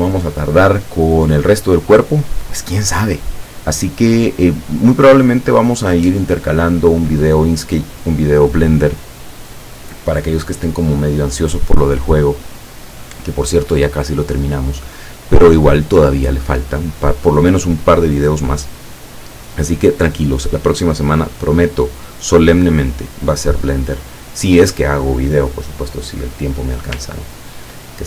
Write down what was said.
vamos a tardar con el resto del cuerpo, pues quién sabe. Así que muy probablemente vamos a ir intercalando un video Inkscape, un video Blender, para aquellos que estén como medio ansiosos por lo del juego, que por cierto ya casi lo terminamos, pero igual todavía le faltan por lo menos un par de videos más. Así que tranquilos, la próxima semana prometo solemnemente va a ser Blender, si es que hago video, por supuesto, si el tiempo me alcanza, ¿no?